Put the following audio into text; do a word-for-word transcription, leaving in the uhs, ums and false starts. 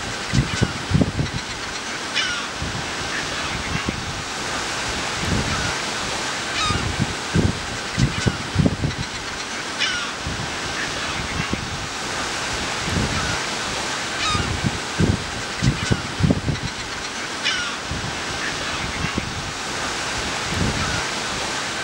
(no speech)